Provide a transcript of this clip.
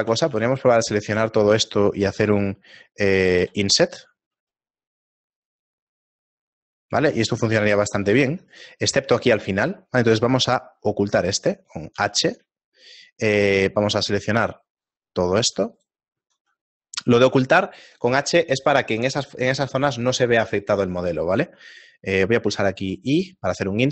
cosa. Podríamos probar a seleccionar todo esto y hacer un inset. ¿Vale? Y esto funcionaría bastante bien, excepto aquí al final. Entonces vamos a ocultar este con H. Vamos a seleccionar todo esto. Lo de ocultar con H es para que en esas zonas no se vea afectado el modelo, ¿vale? Voy a pulsar aquí I para hacer un insert.